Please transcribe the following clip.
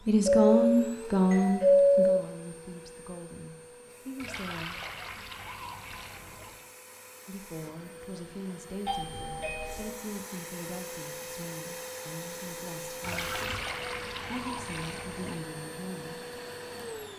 It is gone, gone, gone, Thebes the golden. He was there. Before, it was a famous dancing floor, but it's not from Philadelphia, it's made, and from glass houses. I have seen it with the Indian home.